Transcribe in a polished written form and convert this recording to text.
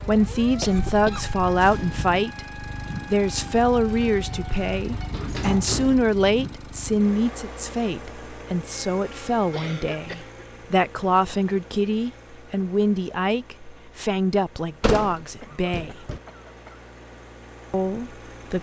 When thieves and thugs fall out and fight, there's fell arrears to pay, and soon or late sin meets its fate, and so it fell one day that Claw-Fingered Kitty and Windy Ike fanged up like dogs at bay.